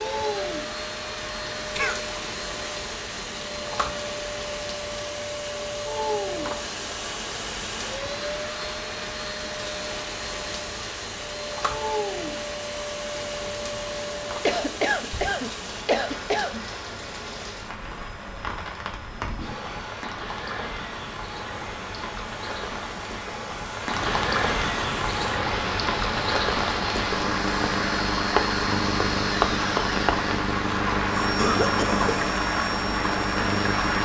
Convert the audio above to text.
(no speech)